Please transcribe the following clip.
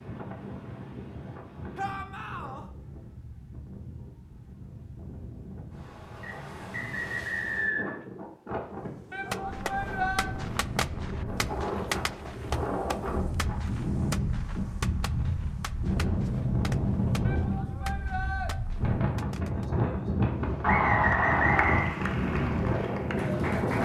(no speech)